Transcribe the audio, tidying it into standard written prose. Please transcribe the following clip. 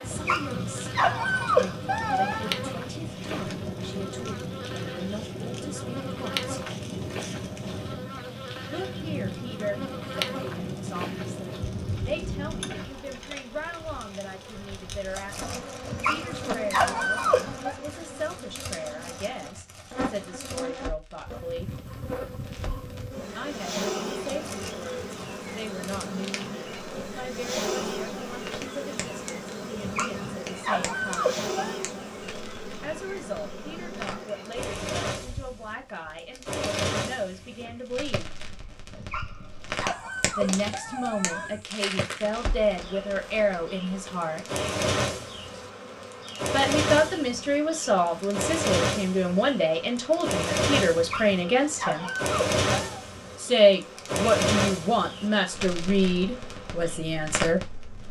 Look here, Peter. They tell me that you've been praying right along that I couldn't eat a bitter apple. Peter's prayer was a selfish prayer, I guess, said the story girl thoughtfully. I had nothing to say to these words. They were not new. My very functions of existence with the Indians at the same time. As a result, Peter got what later developed into a black eye, and his nose began to bleed. The next moment, Acady fell dead with her arrow in his heart. But he thought the mystery was solved when Cicely came to him one day and told him that Peter was praying against him. "Say, what do you want, Master Reed?" was the answer.